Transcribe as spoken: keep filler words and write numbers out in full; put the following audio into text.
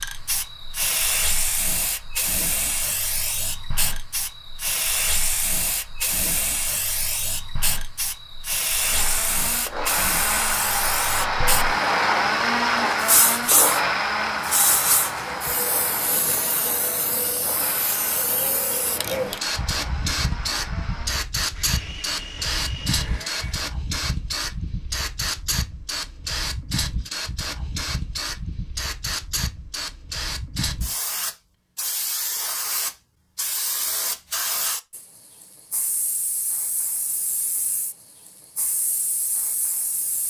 (no speech)